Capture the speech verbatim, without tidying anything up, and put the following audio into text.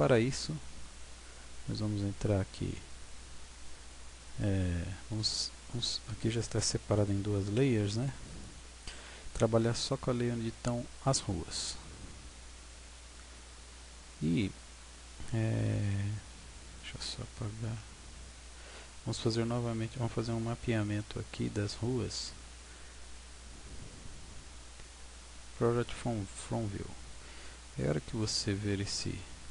Para isso, nós vamos entrar aqui, é, vamos, vamos, aqui já está separado em duas layers, né? Trabalhar só com a layer onde estão as ruas. E, é, deixa eu só apagar. Vamos fazer novamente, vamos fazer um mapeamento aqui das ruas. Project from, from view. É hora que você ver esse